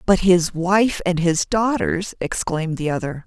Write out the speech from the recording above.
"But his wife and his daughters," exclaimed the other.